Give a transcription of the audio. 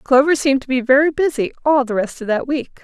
Clover seemed to be very busy all the rest of that week.